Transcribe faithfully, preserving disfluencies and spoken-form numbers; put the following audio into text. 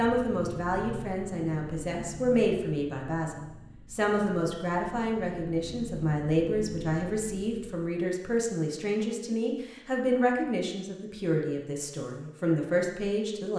Some of the most valued friends I now possess were made for me by Basil. Some of the most gratifying recognitions of my labors which I have received from readers personally strangers to me have been recognitions of the purity of this story, from the first page to the last.